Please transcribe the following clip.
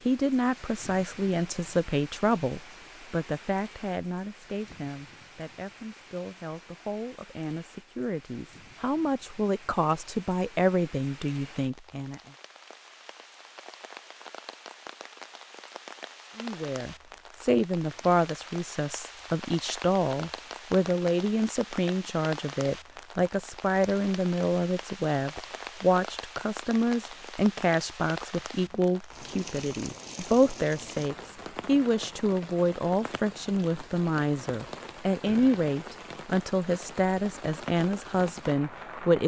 He did not precisely anticipate trouble, but the fact had not escaped him that Ephraim still held the whole of Anna's securities. "How much will it cost to buy everything, do you think?" Anna asked. "Anywhere, save in the farthest recess of each stall, where the lady in supreme charge of it, like a spider in the middle of its web, watched customers and cash-box with equal cupidity. Both their sakes, he wished to avoid all friction with the miser, at any rate until his status as Anna's husband would